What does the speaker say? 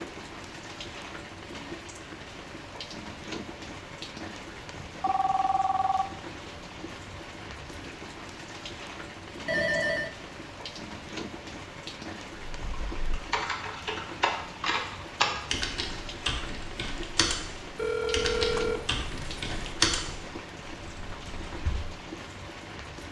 (no speech)